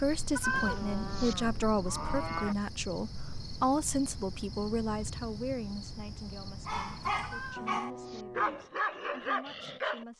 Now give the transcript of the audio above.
first disappointment, which after all was perfectly natural, all sensible people realized how weary Miss Nightingale must be. She must